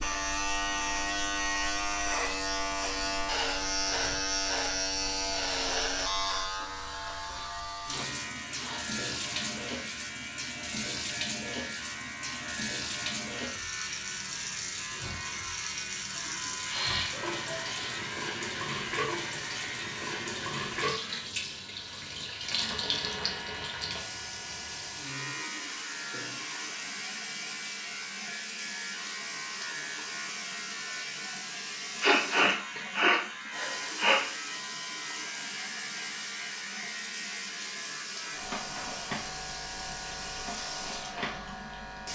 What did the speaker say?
(no speech)